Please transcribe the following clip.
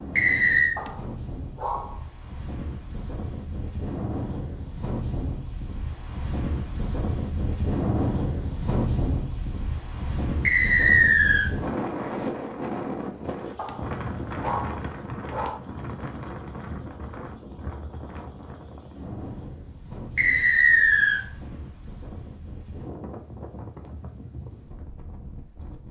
(no speech)